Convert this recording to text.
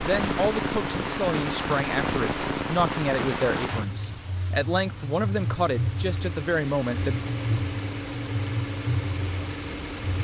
Then all the cooks and scullions sprang after it, knocking at it with their aprons. At length, one of them caught it, just at the very moment that